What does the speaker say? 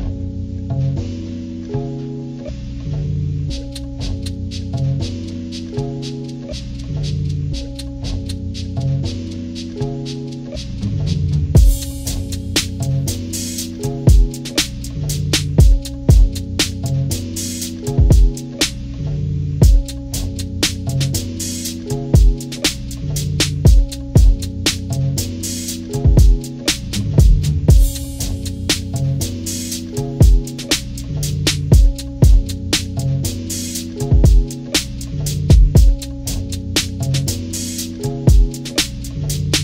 (no speech)